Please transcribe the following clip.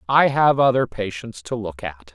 I have other patients to look at.